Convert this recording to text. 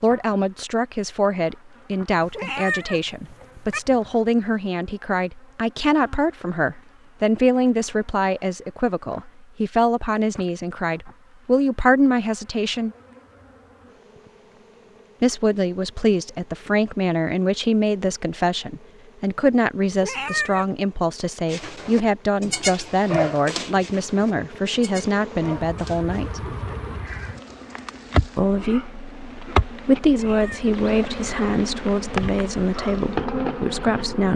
Lord Almond struck his forehead in doubt and agitation, but still holding her hand, he cried, "I cannot part from her." Then, feeling this reply as equivocal, he fell upon his knees and cried, "Will you pardon my hesitation?" Miss Woodley was pleased at the frank manner in which he made this confession, and could not resist the strong impulse to say, "You have done just then, my lord, like Miss Milner, for she has not been in bed the whole night." "All of you?" With these words he waved his hands towards the vase on the table, which Scraps now